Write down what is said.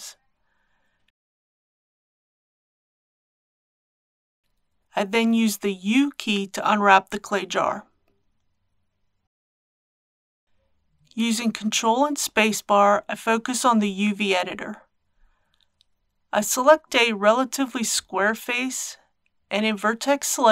I then use the U key to unwrap the clay jar. Using Control and Spacebar, I focus on the UV editor. I select a relatively square face, and in Vertex Select,